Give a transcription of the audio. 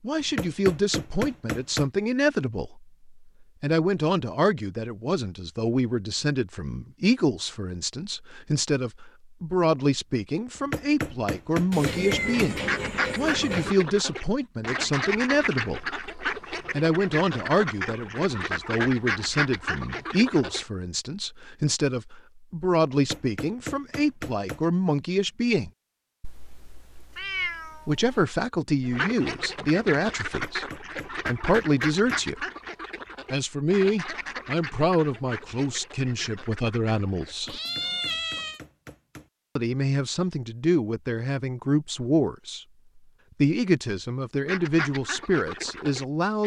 Why should you feel disappointment at something inevitable? And I went on to argue that it wasn't as though we were descended from eagles, for instance, instead of, broadly speaking, from ape-like or monkeyish beings. Why should you feel disappointment at something inevitable? And I went on to argue that it wasn't as though we were descended from eagles, for instance, instead of, broadly speaking, from ape-like or monkeyish beings. Whichever faculty you use, the other atrophies, and partly deserts you. As for me, I'm proud of my close kinship with other animals. May have something to do with their having groups' wars. The egotism of their individual spirits is allowed